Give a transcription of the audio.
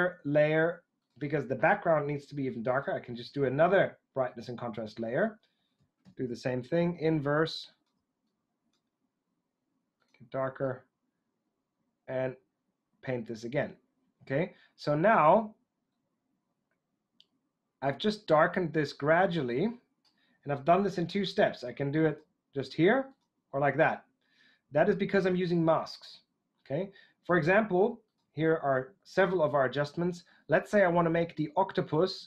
layer, because the background needs to be even darker, I can just do another brightness and contrast layer. Do the same thing, inverse, make it darker, and paint this again. Okay, so now I've just darkened this gradually, and I've done this in 2 steps. I can do it just here or like that. That is because I'm using masks. Okay, for example, here are several of our adjustments. Let's say I want to make the octopus